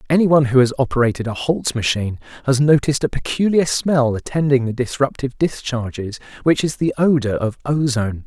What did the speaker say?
Anyone who has operated a Holtz machine has noticed a peculiar smell attending the disruptive discharges, which is the odour of ozone.